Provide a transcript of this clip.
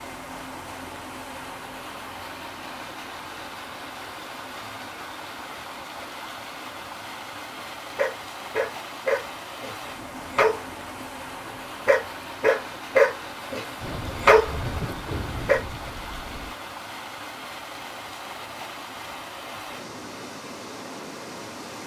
(no speech)